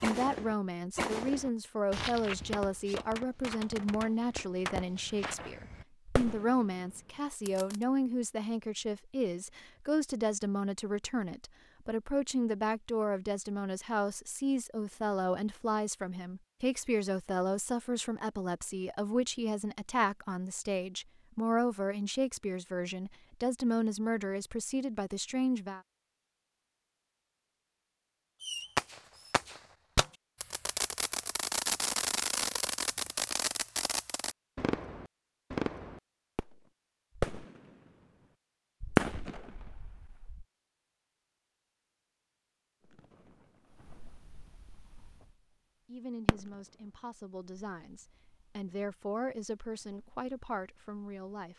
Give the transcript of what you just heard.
In that romance, the reasons for Othello's jealousy are represented more naturally than in Shakespeare. In the romance, Cassio, knowing whose the handkerchief is, goes to Desdemona to return it, but approaching the back door of Desdemona's house, sees Othello and flies from him. Shakespeare's Othello suffers from epilepsy, of which he has an attack on the stage. Moreover, in Shakespeare's version, Desdemona's murder is preceded by the strange vow. Even in his most impossible designs, and therefore is a person quite apart from real life.